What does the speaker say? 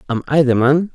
am I the man?